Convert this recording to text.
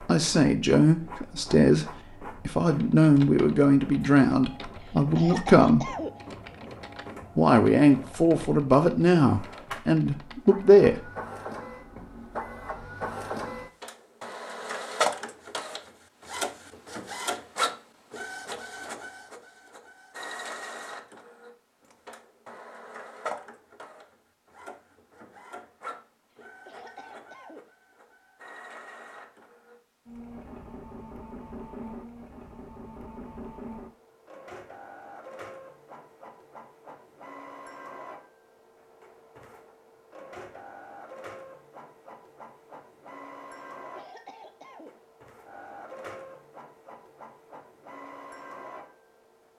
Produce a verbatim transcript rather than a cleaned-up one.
I say, Joe, upstairs, if I'd known we were going to be drowned, I wouldn't have come. Why, we ain't four foot above it now. And look there.